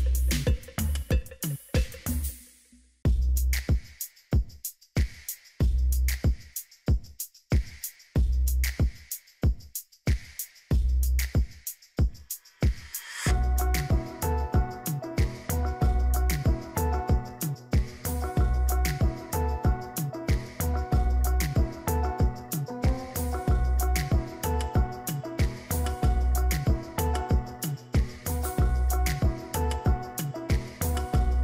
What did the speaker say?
(no speech)